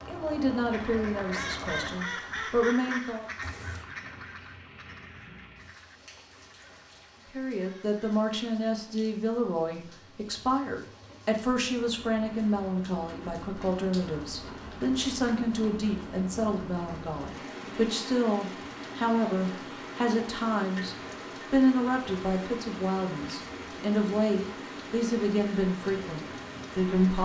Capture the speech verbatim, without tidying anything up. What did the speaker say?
Emily did not appear to notice this question, but remained thoughtful. Period that the Marchioness de Villeroy expired. At first she was frantic and melancholy by quick alternatives. Then she sunk into a deep and settled melancholy, which still, however, has at times been interrupted by fits of wildness, and of late these have again been frequent. They've been